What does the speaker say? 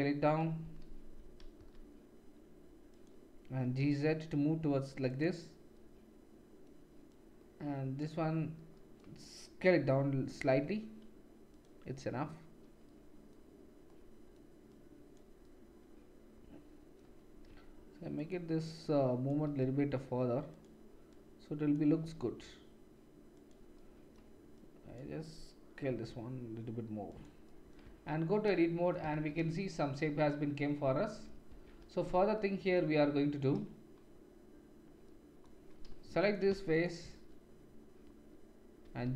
it down, and GZ to move towards like this, and this one scale it down slightly, it's enough. So make it this movement a little bit further, so it will be looks good. I just scale this one a little bit more and go to edit mode, and we can see some shape has been came for us. So further thing here we are going to do, select this face and